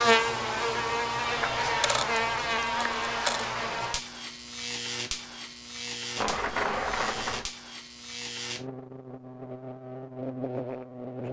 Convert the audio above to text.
(no speech)